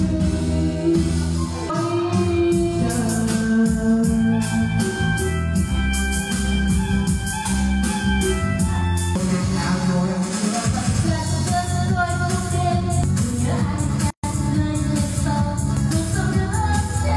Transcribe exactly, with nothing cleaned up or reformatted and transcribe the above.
(no speech)